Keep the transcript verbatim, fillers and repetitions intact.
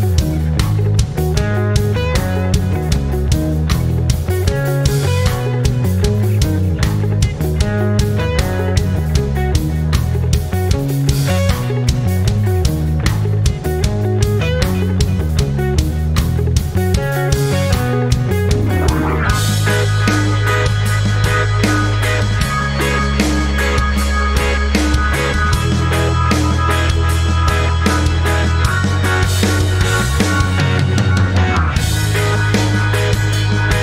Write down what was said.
(no speech)